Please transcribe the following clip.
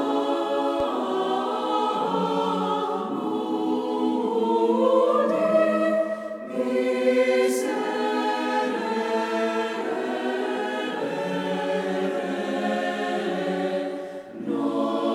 (no speech)